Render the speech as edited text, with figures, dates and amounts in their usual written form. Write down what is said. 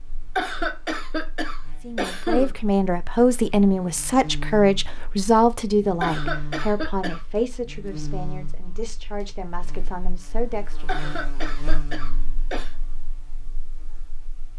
Seeing the brave commander oppose the enemy with such courage, resolved to do the like. Thereupon they faced the troop of Spaniards and discharged their muskets on them so dexterously